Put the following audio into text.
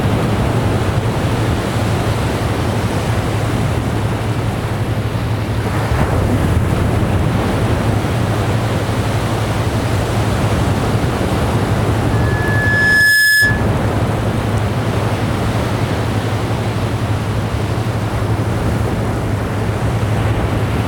(no speech)